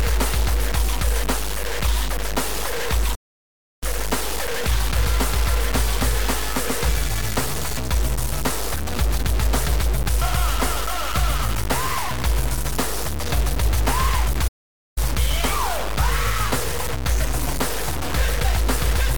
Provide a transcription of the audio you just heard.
(no speech)